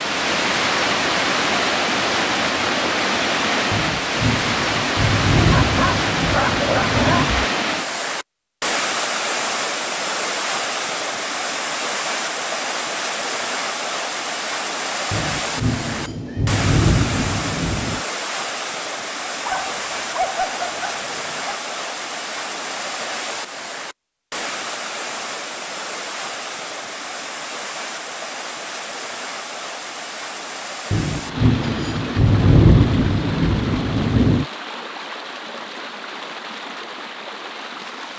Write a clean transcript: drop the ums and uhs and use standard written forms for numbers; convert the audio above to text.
(no speech)